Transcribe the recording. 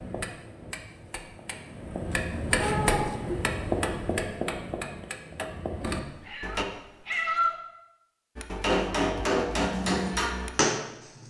(no speech)